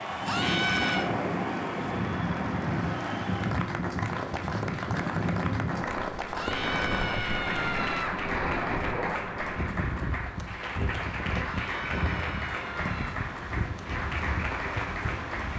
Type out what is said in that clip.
(no speech)